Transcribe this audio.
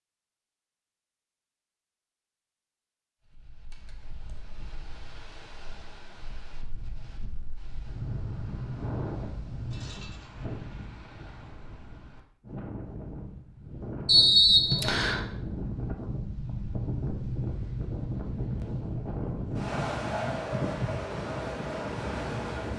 (no speech)